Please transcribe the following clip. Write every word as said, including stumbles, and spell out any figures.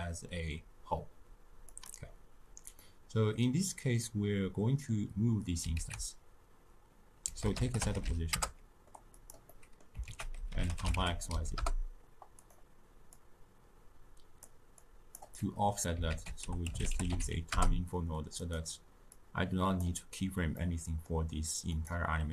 as a whole. Okay. So in this case, we're going to move this instance. So take a set of position and combine X, Y, Z to offset that. So we just use a time info node so that I do not need to keyframe anything for this entire animation.